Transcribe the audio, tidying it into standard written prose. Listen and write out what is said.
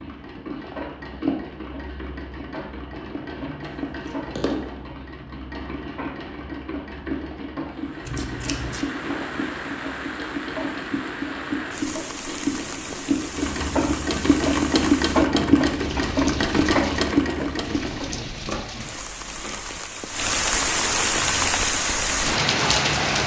(no speech)